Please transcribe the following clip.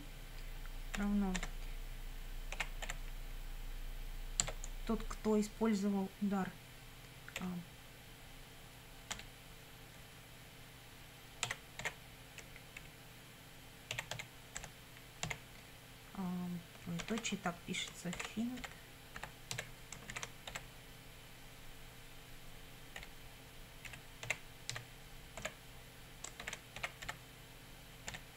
равно тот, кто использовал удар А. Двоеточие, так пишется финт.